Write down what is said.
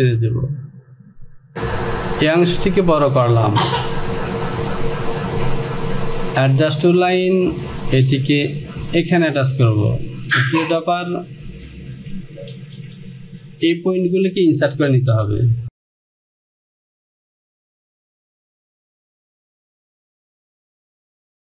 দেব। এই অংশটিকে বড় করলাম, অ্যাডজাস্ট টু লাইন, এটিকে এখানে অ্যাটাচ করব। ব্যাপার এই পয়েন্টগুলোকে ইনসার্ট করে নিতে হবে।